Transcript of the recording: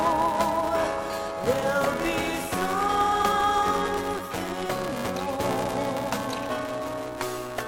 (no speech)